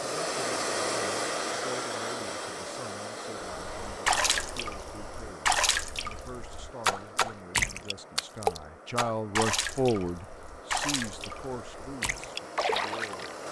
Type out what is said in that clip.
Child rushed forward, seized the horse boots.